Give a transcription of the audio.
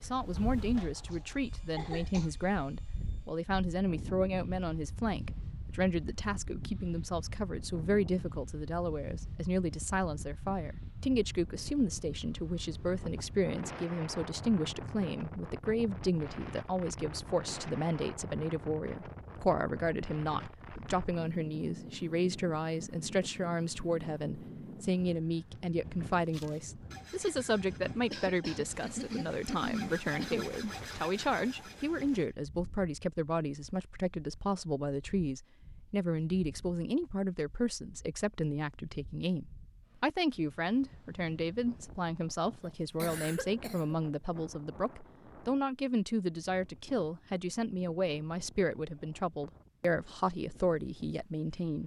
He saw it was more dangerous to retreat than to maintain his ground, while they found his enemy throwing out men on his flank, which rendered the task of keeping themselves covered so very difficult to the Delawares, as nearly to silence their fire. Chingachgook assumed the station to which his birth and experience gave him so distinguished a claim, with the grave dignity that always gives force to the mandates of a native warrior. Cora regarded him not. Dropping on her knees, she raised her eyes and stretched her arms toward heaven, saying in a meek and yet confiding voice, "This is a subject that might better be discussed at another time," returned Hayward. "Shall we charge?" They were injured, as both parties kept their bodies as much protected as possible by the trees, never indeed exposing any part of their persons, except in the act of taking aim. "I thank you, friend," returned David, supplying himself, like his royal namesake, from among the pebbles of the brook. "Though not given to the desire to kill, had you sent me away, my spirit would have been troubled." The air of haughty authority he yet maintained,